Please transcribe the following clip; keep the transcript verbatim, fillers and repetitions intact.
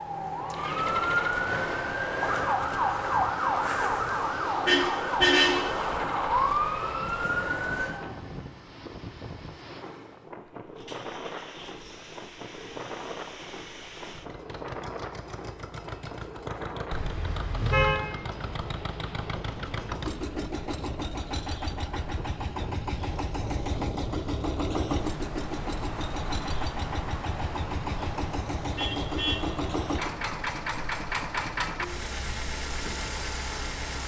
(no speech)